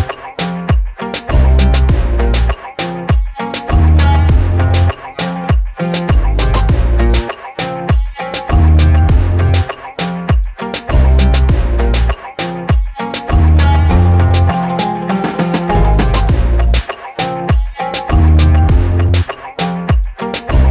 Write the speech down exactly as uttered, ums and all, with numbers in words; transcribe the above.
(no speech)